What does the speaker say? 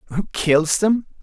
Who kills them?